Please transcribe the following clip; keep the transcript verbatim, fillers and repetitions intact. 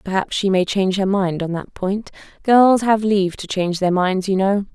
Perhaps she may change her mind on that point. Girls have leave to change their minds, you know.